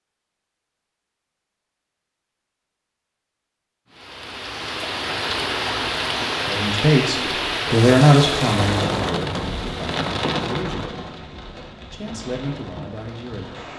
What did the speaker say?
Takes, believe it or not, is common. Chance led me to one about a year ago.